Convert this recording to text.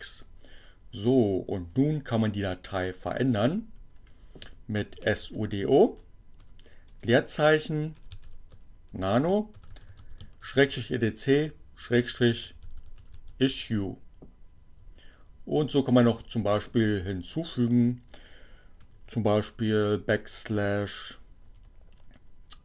x. So, und nun kann man die Datei verändern mit sudo Leerzeichen nano /etc /issue. Und so kann man noch zum Beispiel hinzufügen, zum Beispiel \,